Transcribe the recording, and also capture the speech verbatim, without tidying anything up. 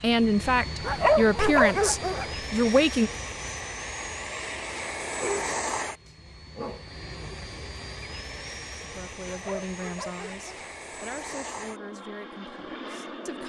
And in fact, your appearance, your waking... Abruptly avoiding Bram's eyes. But our social order is very complex. Of